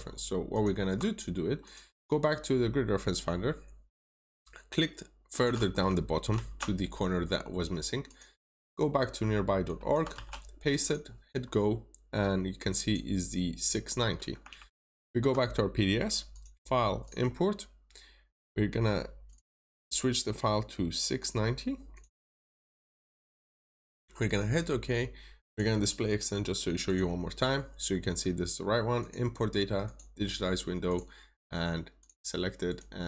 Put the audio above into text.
reference. So what we're going to do it, go back to the grid reference finder, click further down the bottom to the corner that was missing, go back to nearby.org, paste it, hit go, and you can see is the 690. We go back to our PDS, file, import. We're gonna switch the file to 690. We're gonna hit OK. We're gonna display extend just to show you one more time, so you can see this is the right one. Import data, digitize window, and select it.